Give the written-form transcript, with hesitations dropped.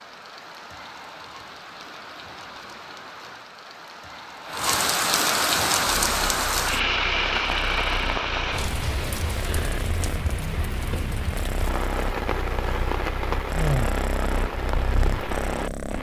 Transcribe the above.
(no speech)